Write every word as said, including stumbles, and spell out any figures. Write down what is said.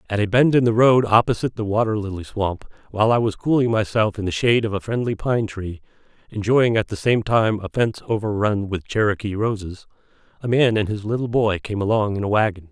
At a bend in the road opposite the water lily swamp, while I was cooling myself in the shade of a friendly pine tree, enjoying at the same time a fence overrun with Cherokee roses, a man and his little boy came along in a wagon.